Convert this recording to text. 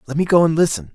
Let me go and listen.